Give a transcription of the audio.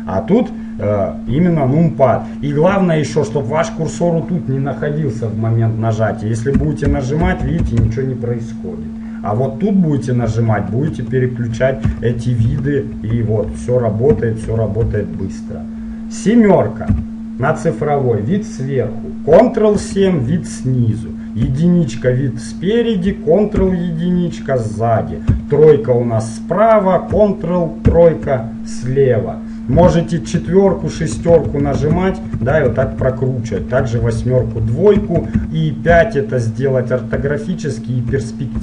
А тут именно нумпад. И главное еще, чтобы ваш курсор вот тут не находился в момент нажатия. Если будете нажимать, видите, ничего не происходит. А вот тут будете нажимать, будете переключать эти виды. И вот все работает быстро. Семерка на цифровой, вид сверху. Ctrl-7, вид снизу. Единичка, вид спереди, Ctrl единичка сзади. Тройка у нас справа, Ctrl тройка слева. Можете четверку, шестерку нажимать, да, и вот так прокручивать. Также восьмерку, двойку и 5 это сделать ортографически и перспективно.